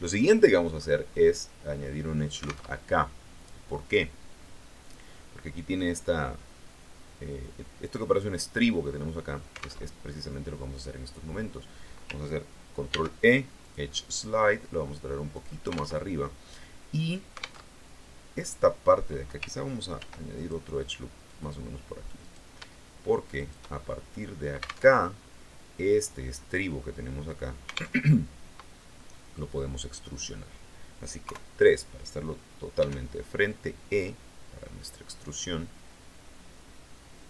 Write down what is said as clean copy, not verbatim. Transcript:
Lo siguiente que vamos a hacer es añadir un edge loop acá. ¿Por qué? Porque aquí tiene esto que parece un estribo que tenemos acá, es precisamente lo que vamos a hacer en estos momentos. Vamos a hacer control E, edge slide, lo vamos a traer un poquito más arriba. Y esta parte de acá, quizá vamos a añadir otro edge loop más o menos por aquí. Porque a partir de acá, este estribo que tenemos acá, lo podemos extrusionar. Así que 3 para estarlo totalmente de frente, E para nuestra extrusión.